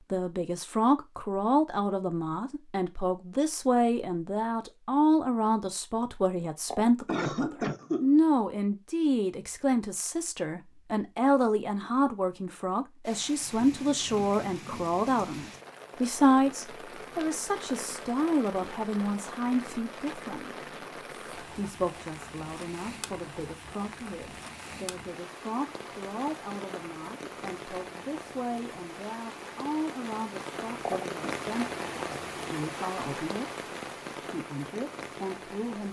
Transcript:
The biggest frog crawled out of the mud and poked this way and that all around the spot where he had spent the cold weather. "No, indeed," exclaimed his sister, an elderly and hard-working frog, as she swam to the shore and crawled out on it. "Besides, there is such a style about having one's hind feet different." He spoke just loud enough for the biggest frog to hear. The biggest frog crawled out of the mud and poked this way and that all around the spot where he had spent the cold weather. Mayflower opened it, he entered, and threw him